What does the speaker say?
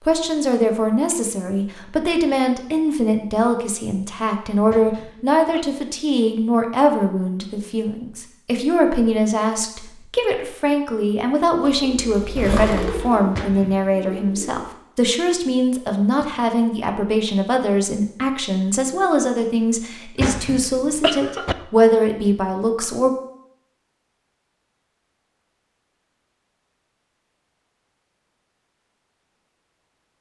Questions are therefore necessary, but they demand infinite delicacy and tact in order neither to fatigue nor ever wound the feelings. If your opinion is asked, give it frankly and without wishing to appear better informed than the narrator himself. The surest means of not having the approbation of others in actions as well as other things is to solicit it, whether it be by looks or